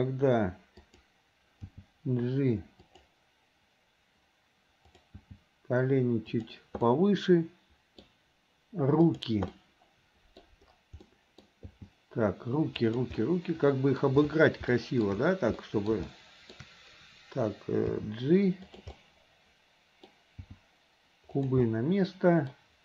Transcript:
Когда G колени чуть повыше, руки. Так, руки, как бы их обыграть красиво, да, так, чтобы... Так, G, кубы на место.